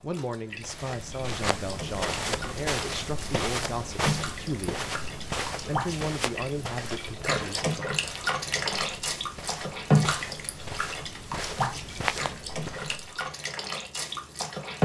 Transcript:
One morning, the spy saw Jean Valjean with an air that struck the old gossip as peculiar, entering one of the uninhabited compartments of the hall.